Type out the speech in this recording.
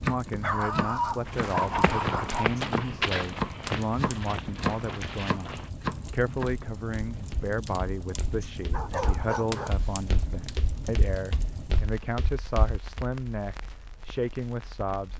Martin, who had not slept at all because of the pain in his leg, had long been watching all that was going on, carefully covering his bare body with the sheet as he huddled up on his bench. Night air, and the Countess saw her slim neck shaking with sobs